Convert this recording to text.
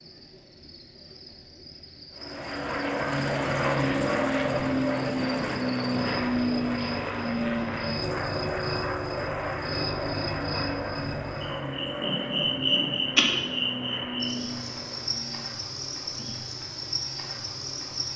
(no speech)